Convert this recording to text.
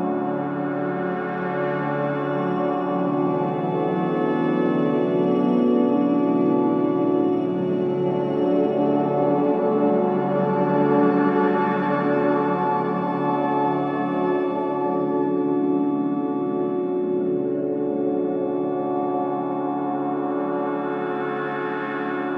(no speech)